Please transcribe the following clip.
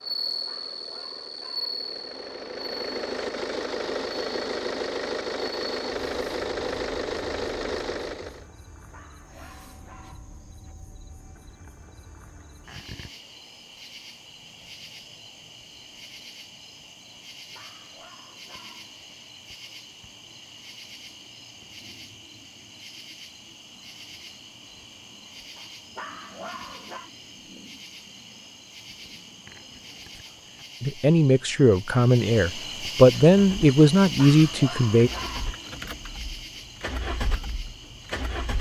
Any mixture of common air, but then it was not easy to convey